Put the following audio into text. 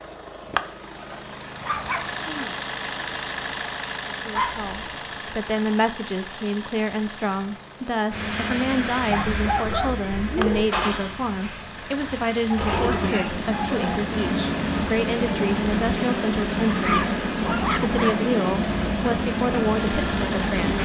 But then the messages came clear and strong. Thus, if a man died leaving 4 children and an 8-acre farm, it was divided into 4 strips of 2 acres each. Great industries and industrial centers were in France. The city of Lille was before the war the Pittsburgh of France.